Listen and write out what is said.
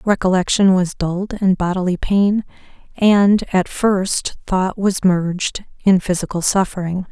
Recollection was dulled and bodily pain, and at first thought was merged in physical suffering.